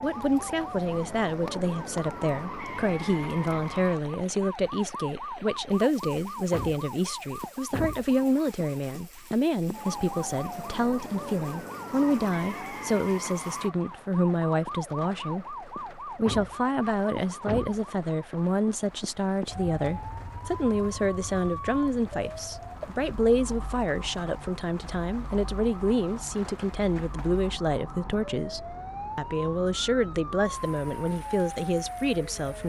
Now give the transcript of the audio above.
What wooden scaffolding is that which they have set up there? Cried he, involuntarily, as he looked at Eastgate, which, in those days, was at the end of East Street. It was the heart of a young military man. A man, as people said, of talent and feeling. When we die, so at least says the student for whom my wife does the washing, we shall fly about as light as a feather from one such a star to the other. Suddenly was heard the sound of drums and fifes. A bright blaze of fire shot up from time to time, and its ruddy gleams seemed to contend with the bluish light of the torches. Happy and will assuredly bless the moment when he feels that he has freed himself from